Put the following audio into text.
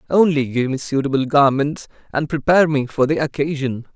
Only give me suitable garments and prepare me for the occasion.